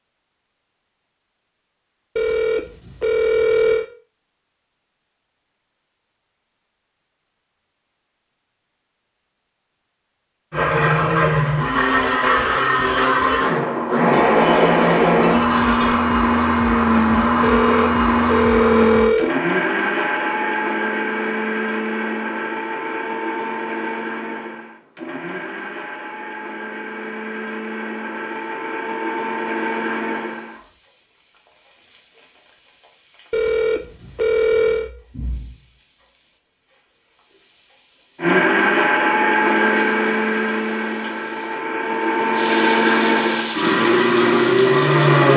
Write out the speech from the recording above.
(no speech)